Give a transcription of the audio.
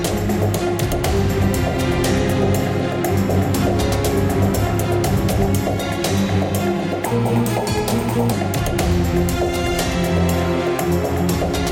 (no speech)